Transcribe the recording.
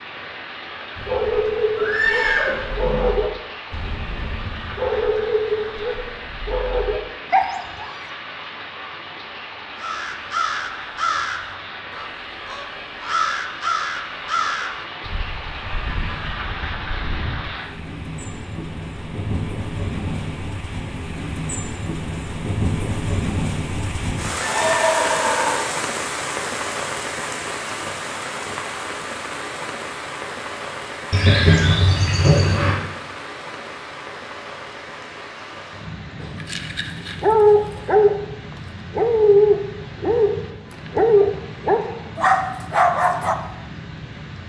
(no speech)